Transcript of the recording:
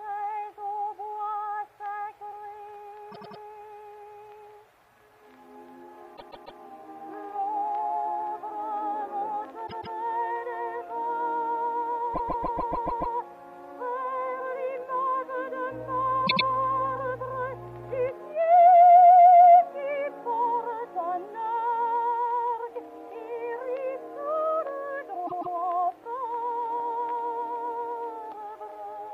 (no speech)